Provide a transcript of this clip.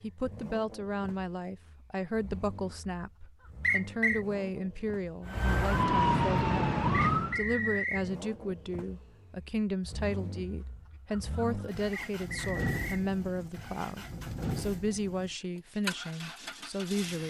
He put the belt around my life. I heard the buckle snap, and turned away imperial, my lifetime folded up, deliberate as a duke would do, a kingdom's title deed, henceforth a dedicated sword, a member of the cloud. So busy was she, finishing, so leisurely.